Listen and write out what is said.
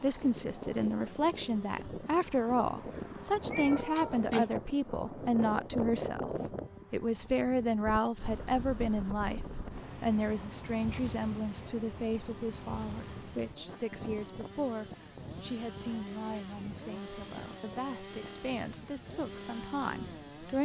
This consisted in the reflection that, after all, such things happen to other people and not to herself. It was fairer than Ralph had ever been in life, and there was a strange resemblance to the face of his father, which, 6 years before, she had seen lying on the same pillow. A vast expanse, this took some time.